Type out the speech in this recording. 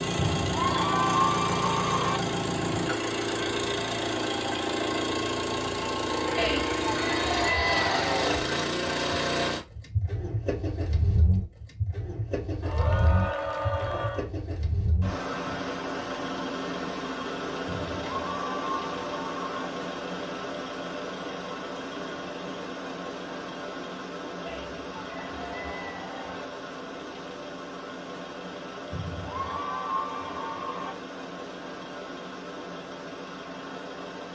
(no speech)